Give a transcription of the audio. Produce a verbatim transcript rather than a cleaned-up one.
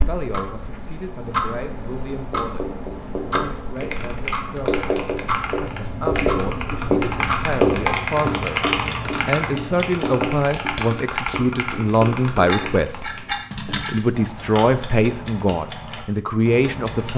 Galileo was succeeded by the brave William Borden, whose great mentor Galileo had afterwards defeated entirely at Farnborough, and in thirteen oh five was executed in London by request. It would destroy faith in God and the creation of the